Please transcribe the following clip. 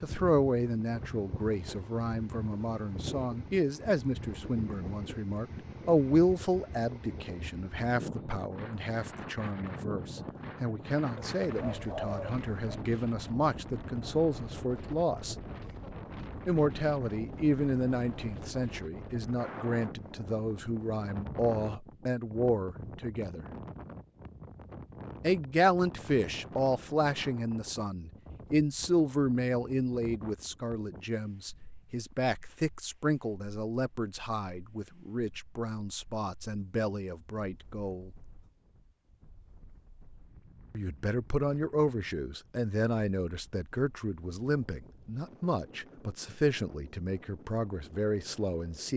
To throw away the natural grace of rhyme from a modern song is, as Mr. Swinburne once remarked, a wilful abdication of half the power and half the charm of verse, and we cannot say that Mr. Todhunter has given us much that consoles us for its loss. Immortality, even in the 19th century, is not granted to those who rhyme awe and war together. A gallant fish, all flashing in the sun, in silver mail inlaid with scarlet gems, his back thick sprinkled as a leopard's hide, with rich brown spots and belly of bright gold. "You'd better put on your overshoes," and then I noticed that Gertrude was limping, not much, but sufficiently to make her progress very slow and